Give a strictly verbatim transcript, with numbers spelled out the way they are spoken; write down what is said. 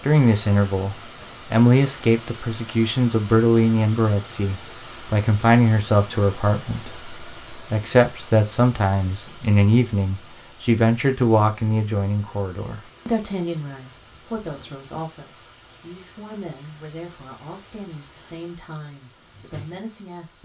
During this interval, Emily escaped the persecutions of Bertolini and Verezzi by confining herself to her apartment, except that sometimes, in an evening, she ventured to walk in the adjoining corridor. D'Artagnan rose. Porthos rose also. These four men were therefore all standing at the same time, with a menacing aspect.